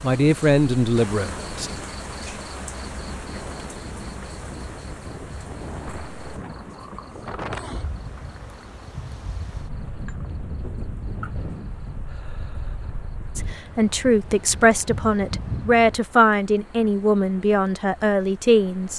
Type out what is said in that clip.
My dear friend and deliberate, and truth expressed upon it, rare to find in any woman beyond her early teens.